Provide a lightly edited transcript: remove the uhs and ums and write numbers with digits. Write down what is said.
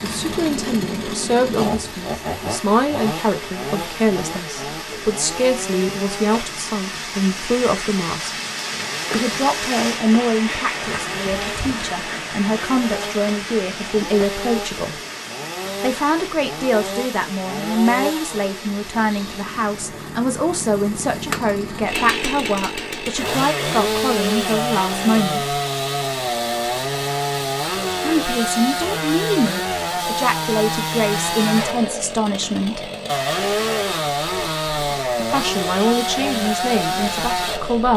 The superintendent served on his feet, smiling a character of carelessness, but scarcely was he out of sight when he threw off the mask. It had dropped her annoying practice toward her teacher, and her conduct during the year had been irreproachable. They found a great deal to do that morning, and Mary was late in returning to the house, and was also in such a hurry to get back to her work that she quite forgot Colin until the last moment. "Anne Pearson, you don't mean it!" ejaculated Grace in intense astonishment. The fashion by all the cheese and slaves and tobacco